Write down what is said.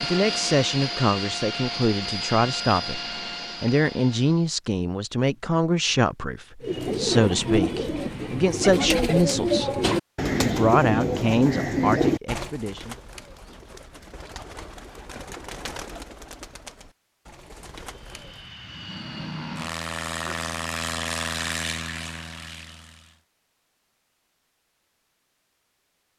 The next session of Congress they concluded to try to stop it, and their ingenious scheme was to make Congress shot-proof, so to speak, against such missiles. They brought out Kane's Arctic expedition,